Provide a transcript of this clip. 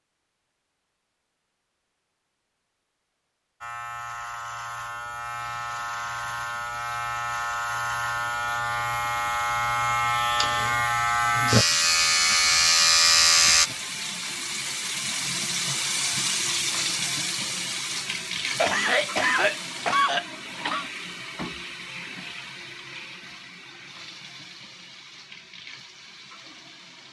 (no speech)